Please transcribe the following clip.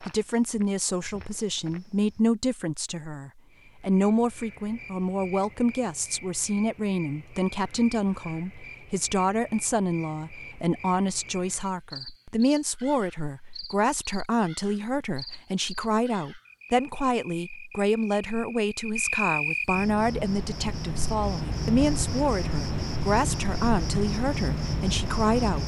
The difference in their social position made no difference to her, and no more frequent or more welcome guests were seen at Raynham than Captain Duncombe, his daughter and son-in-law, and honest Joyce Harker. The man swore at her, grasped her arm till he hurt her, and she cried out. Then quietly, Graham led her away to his car with Barnard and the detectives following. The man swore at her, grasped her arm till he hurt her, and she cried out.